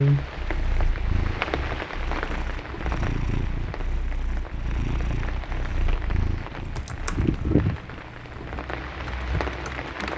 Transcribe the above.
(no speech)